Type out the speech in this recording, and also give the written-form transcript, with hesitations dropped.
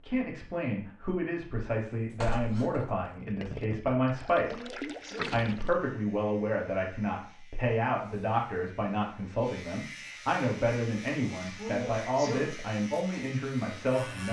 can't explain who it is precisely that I am mortifying in this case by my spite. I am perfectly well aware that I cannot pay out the doctors by not consulting them. I know better than anyone that by all this I am only injuring myself and